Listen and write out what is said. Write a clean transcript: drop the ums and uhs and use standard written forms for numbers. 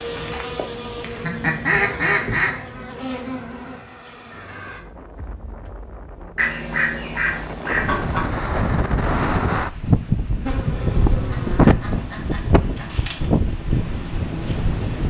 (no speech)